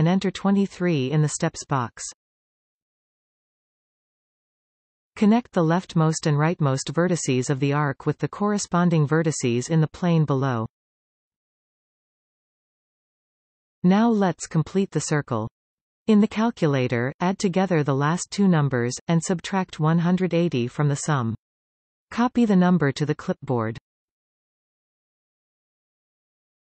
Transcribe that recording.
and enter 23 in the steps box. Connect the leftmost and rightmost vertices of the arc with the corresponding vertices in the plane below. Now let's complete the circle. In the calculator, add together the last two numbers, and subtract 180 from the sum. Copy the number to the clipboard.